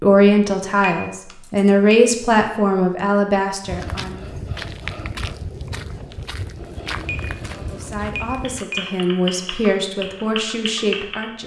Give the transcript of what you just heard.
oriental tiles, and a raised platform of alabaster on the side opposite to him was pierced with horseshoe-shaped arches.